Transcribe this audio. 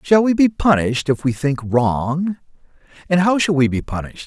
Shall we be punished if we think wrong? And how shall we be punished?